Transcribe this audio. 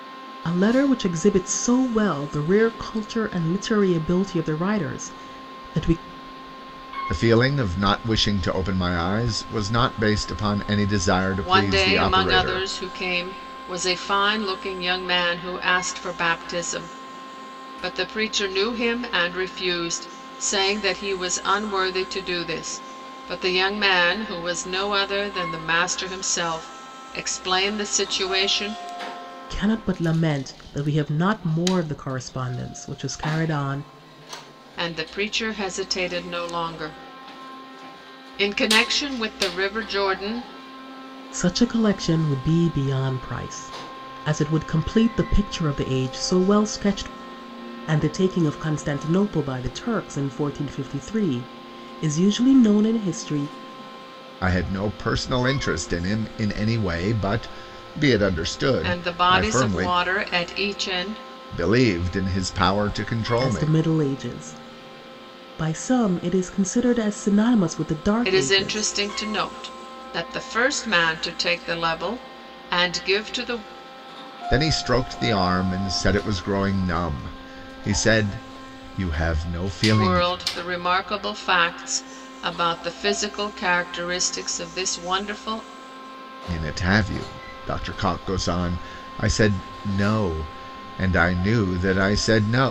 A letter which exhibits so well the rare culture and literary ability of the writers that we... The feeling of not wishing to open my eyes was not based upon any desire to please the operator. One day, among others who came, was a fine-looking young man who asked for baptism. But the preacher knew him and refused, saying that he was unworthy to do this. But the young man, who was no other than the Master himself, explained the situation. Cannot but lament that we have not more of the correspondence which was carried on. And the preacher hesitated no longer. In connection with the River Jordan, such a collection would be beyond price, as it would complete the picture of the age so well sketched, and the taking of Constantinople by the Turks in 1453 is usually known in history. I had no personal interest in him in any way, but, be it understood, and the bodies of water at each end believed in his power to control me. The Middle Ages. By some, it is considered as synonymous with the Dark Ages. It is interesting to note that the first man to take the level and give to the... Then he stroked the arm and said it was growing numb. He said, "You have no feeling..." ...world the remarkable facts about the physical characteristics of this wonderful... "In it, have you?" Dr. Cocke goes on. I said, "No," and I knew that I said no.